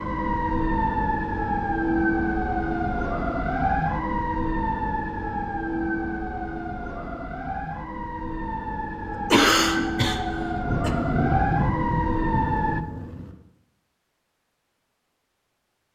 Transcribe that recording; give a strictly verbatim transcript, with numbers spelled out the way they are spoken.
(no speech)